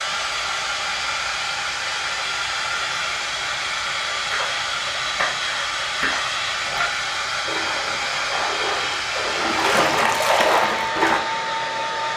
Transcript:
(no speech)